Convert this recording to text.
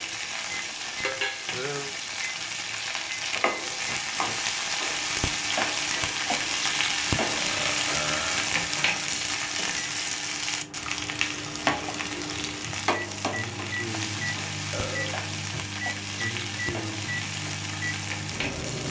(no speech)